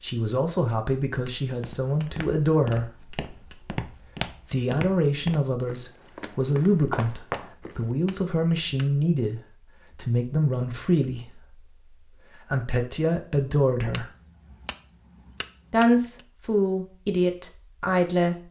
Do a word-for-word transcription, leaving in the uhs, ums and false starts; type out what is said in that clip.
She was also happy because she had someone to adore her. The adoration of others was a lubricant the wheels of her machine needed to make them run freely, and Petya adored her. Dunce, fool, idiot, idler,